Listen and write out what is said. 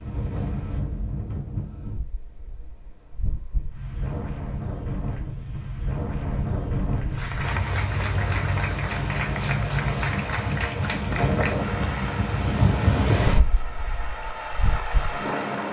(no speech)